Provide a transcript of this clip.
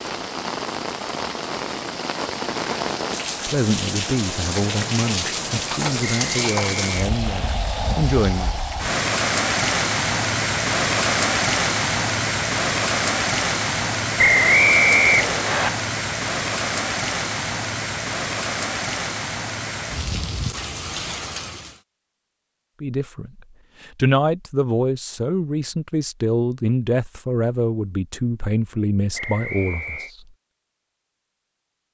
Pleasant it would be to have all that money and cruise about the world on my own yacht, enjoying life. Be different. Tonight the voice so recently stilled in death forever would be too painfully missed by all of us.